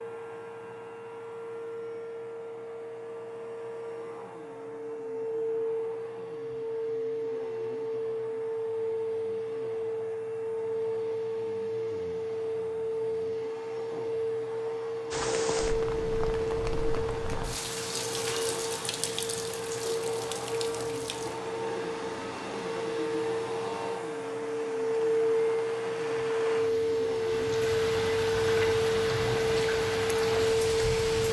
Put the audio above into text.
(no speech)